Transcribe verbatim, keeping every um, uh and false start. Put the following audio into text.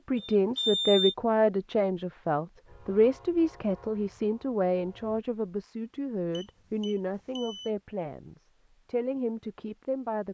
pretense that they required a change of felt, the rest of his cattle he sent away in charge of a Basuto herd who knew nothing of their plans, telling him to keep them by the